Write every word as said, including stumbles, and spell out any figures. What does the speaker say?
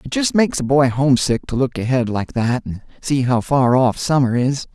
It just makes a boy homesick to look ahead like that and see how far off summer is.